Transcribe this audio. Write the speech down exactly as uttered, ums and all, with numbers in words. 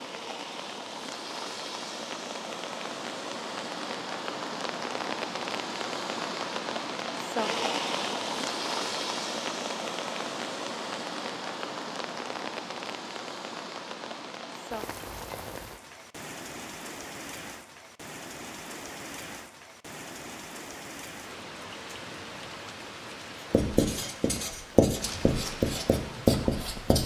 So. So.